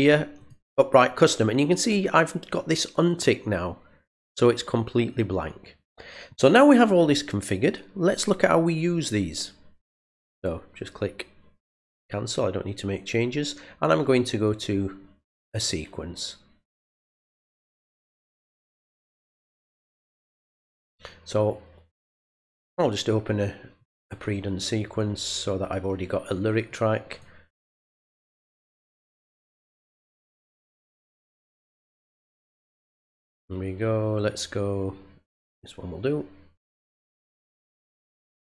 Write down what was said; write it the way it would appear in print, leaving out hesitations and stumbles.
Here, upright custom, and you can see I've got this unticked now, so it's completely blank. So now we have all this configured, let's look at how we use these. So just click cancel, I don't need to make changes, and I'm going to go to a sequence. So I'll just open a pre-done sequence so that I've already got a lyric track. Here we go, let's go, this one will do.